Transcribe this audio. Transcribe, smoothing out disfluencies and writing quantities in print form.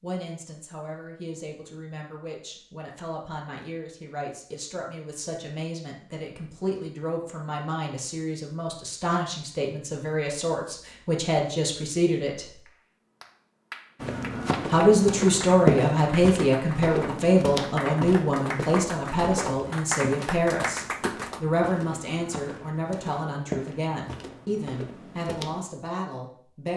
One instance, however, he is able to remember which, when it fell upon my ears, he writes, it struck me with such amazement that it completely drove from my mind a series of most astonishing statements of various sorts, which had just preceded it. How does the true story of Hypatia compare with the fable of a nude woman placed on a pedestal in the city of Paris? The Reverend must answer or never tell an untruth again. Even, having lost a battle,